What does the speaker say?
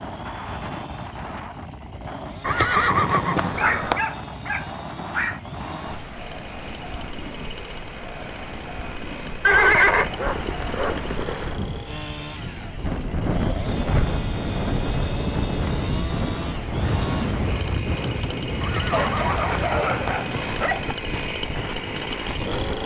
(no speech)